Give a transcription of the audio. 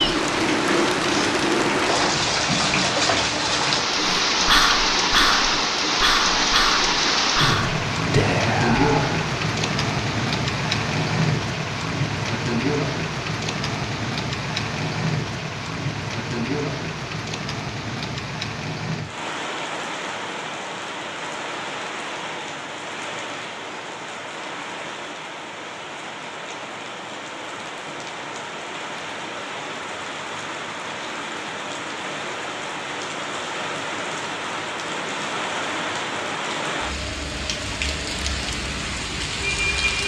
(no speech)